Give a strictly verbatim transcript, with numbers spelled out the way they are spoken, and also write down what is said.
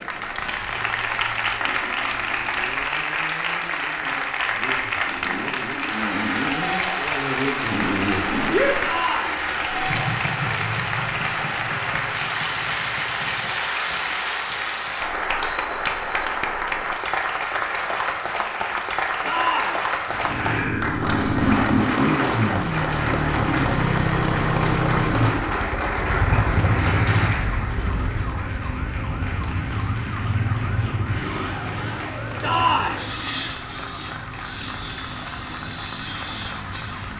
Die!